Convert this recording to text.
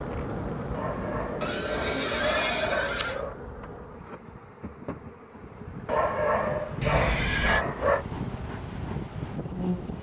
(no speech)